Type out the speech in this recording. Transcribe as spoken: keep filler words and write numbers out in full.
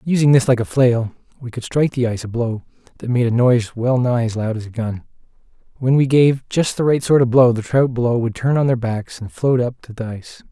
Using this like a flail, we could strike the ice a blow that made a noise well nigh as loud as a gun. When we gave just the right sort of blow, the trout below would turn on their backs and float up to the ice.